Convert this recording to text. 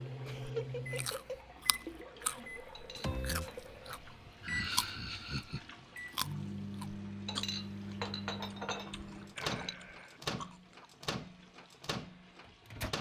(no speech)